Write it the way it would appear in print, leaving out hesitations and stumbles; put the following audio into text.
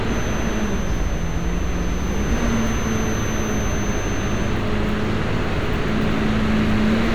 (no speech)